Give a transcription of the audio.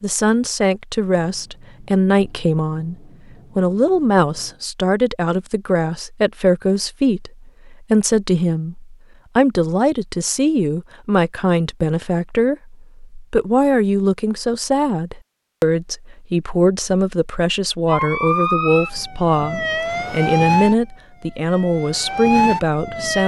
The sun sank to rest, and night came on, when a little mouse started out of the grass at Ferko's feet, and said to him, "I'm delighted to see you, my kind benefactor. But why are you looking so sad?" Afterwards, he poured some of the precious water over the wolf's paw, and in a minute the animal was springing about,